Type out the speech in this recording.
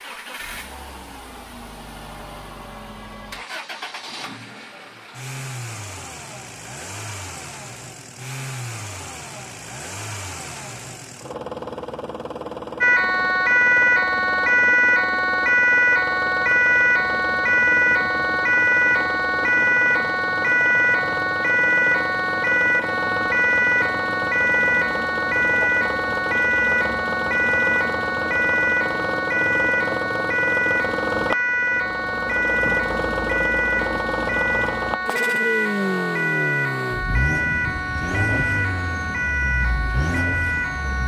(no speech)